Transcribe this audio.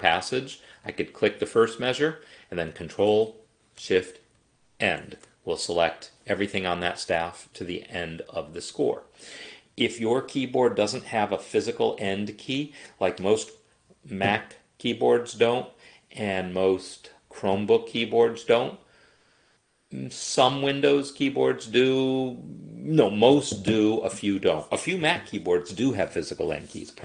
passage, I could click the first measure and then Control-Shift-End will select everything on that staff to the end of the score. If your keyboard doesn't have a physical end key, like most Mac keyboards don't and most Chromebook keyboards don't, some Windows keyboards do, no, most do, a few don't. A few Mac keyboards do have physical end keys.